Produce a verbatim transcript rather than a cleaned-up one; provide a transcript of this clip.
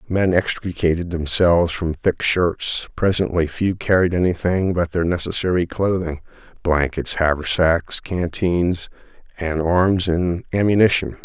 Men extricated themselves from thick shirts. Presently few carried anything but their necessary clothing, blankets, haversacks, canteens, and arms and ammunition.